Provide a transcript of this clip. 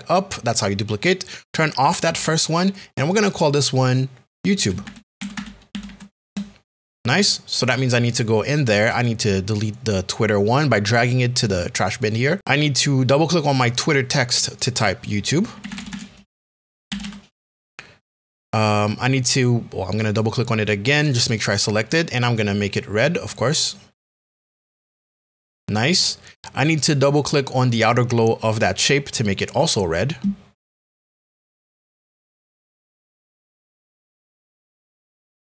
up. That's how you duplicate. Turn off that first one. And we're going to call this one YouTube. Nice. So that means I need to go in there. I need to delete the Twitter one by dragging it to the trash bin here. I need to double click on my Twitter text to type YouTube. I need to, well, I'm going to double click on it again, just make sure I select it, and I'm going to make it red, of course. Nice. I need to double click on the outer glow of that shape to make it also red.